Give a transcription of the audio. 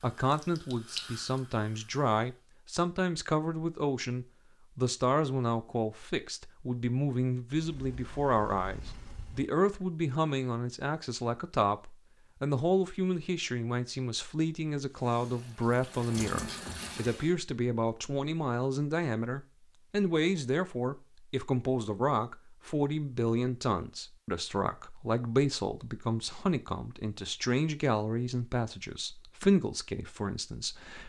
A continent would be sometimes dry, sometimes covered with ocean. The stars we now call fixed would be moving visibly before our eyes. The Earth would be humming on its axis like a top, and the whole of human history might seem as fleeting as a cloud of breath on a mirror. It appears to be about 20 miles in diameter, and weighs, therefore, if composed of rock, 40 billion tons. This rock, like basalt, becomes honeycombed into strange galleries and passages. Fingal's Cave, for instance,